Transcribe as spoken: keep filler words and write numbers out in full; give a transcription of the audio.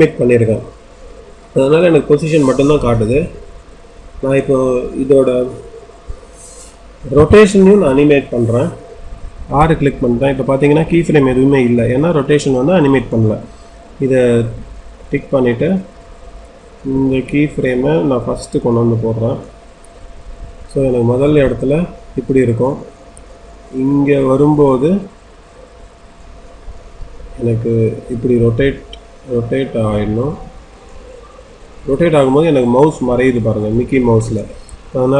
Big பண்ணியிருக்கேன். அதனால் எனக்கு பொசிஷன் மட்டும்தான் காட்டுது. நான் இப்போ இதோட ரொட்டேஷனையும் நான் அனிமேட் பண்ணுறேன். ஆறு கிளிக் பண்ணுறேன். இப்போ பார்த்தீங்கன்னா கீ ஃப்ரேம் எதுவுமே இல்லை, ஏன்னா ரொட்டேஷன் வந்து அனிமேட் பண்ணல. இதை டிக் பண்ணிவிட்டு இந்த கீ ஃப்ரேமை நான் ஃபஸ்ட்டு கொண்டு வந்து போடுறேன். ஸோ எனக்கு முதல் இடத்துல இப்படி இருக்கும். இங்கே வரும்போது எனக்கு இப்படி ரொட்டேட் ரொட்டேட் ஆகிடணும். ரொட்டேட் ஆகும்போது எனக்கு மவுஸ் மறையுது பாருங்கள், மிக்கி மவுஸில். அதனால்